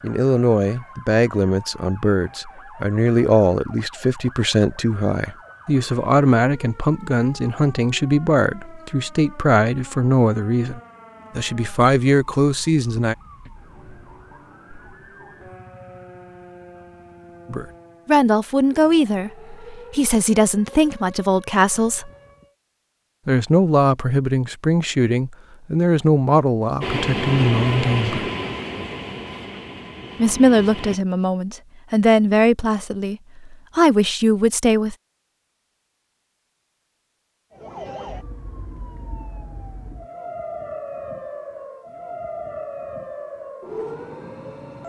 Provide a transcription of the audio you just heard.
In Illinois, the bag limits on birds are nearly all at least 50% too high. The use of automatic and pump guns in hunting should be barred, through state pride if for no other reason. There should be 5-year closed seasons in bird. Randolph wouldn't go either. He says he doesn't think much of old castles. There is no law prohibiting spring shooting, and there is no model law protecting the northern game bird. Miss Miller looked at him a moment, and then, very placidly, "I wish you would stay with..."